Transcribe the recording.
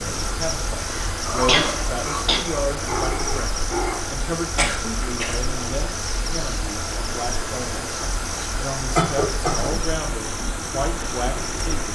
Notice that is 2 yards without the ground, and covered completely by an immense canopy of black velvet. And on the steps, all round it, white wax tape